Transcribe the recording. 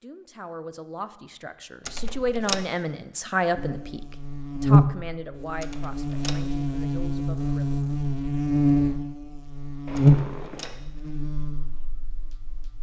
Doom Tower was a lofty structure, situated on an eminence high up in the peak. The top commanded a wide prospect ranging from the hills above the river.